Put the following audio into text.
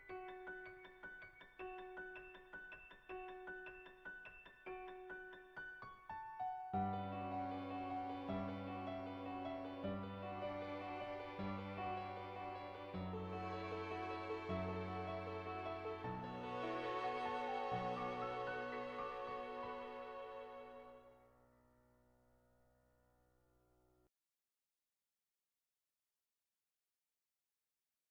(no speech)